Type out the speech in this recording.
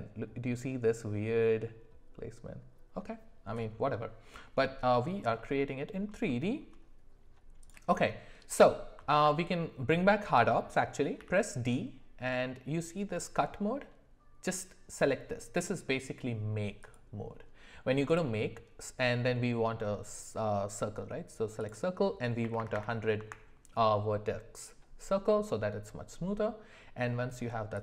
Do you see this weird placement? Okay, I mean, whatever. But we are creating it in 3D. Okay, so we can bring back HardOps actually. Press D and you see this cut mode. Just select this. This is basically make mode. When you go to make and then we want a circle, right? So select circle and we want 100 vertex circle so that it's much smoother. And once you have that